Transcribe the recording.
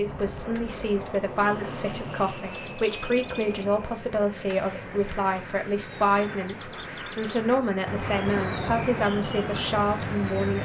was suddenly seized with a violent fit of coughing, which precluded all possibility of reply for at least 5 minutes, and Sir Norman at the same moment felt his arm receive a sharp and warning